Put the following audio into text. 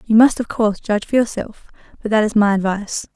You must of course judge for yourself, but that is my advice.